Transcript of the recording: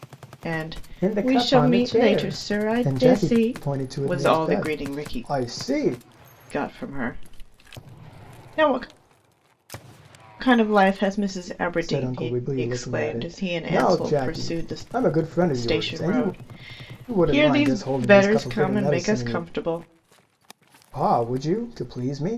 And we shall meet later, sir, I dissy, was all the greeting Ricky got from her. Now what kind of life has Mrs. Aberdeen, he exclaimed as he and Ansel pursued the station road. Here these betters come and make us comfortable. Pa, would you, to please me?